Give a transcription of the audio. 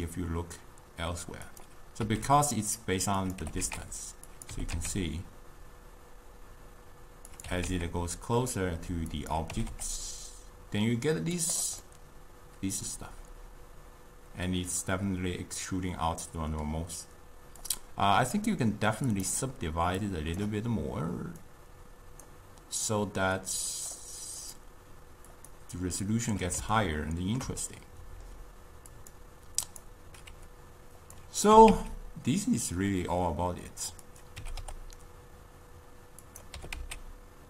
if you look elsewhere. So because it's based on the distance, so you can see as it goes closer to the objects, then you get this stuff, and it's definitely extruding out the normals. I think you can definitely subdivide it a little bit more so that the resolution gets higher and interesting. So this is really all about it.